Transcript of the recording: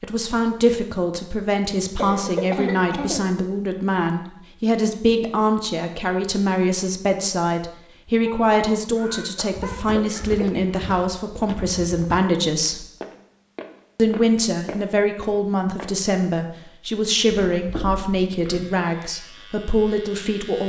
It was found difficult to prevent his passing every night beside the wounded man. He had his big armchair carried to Marius' bedside; he required his daughter to take the finest linen in the house for compresses and bandages. In winter, in the very cold month of December, she was shivering, half naked, in rags; her poor little feet were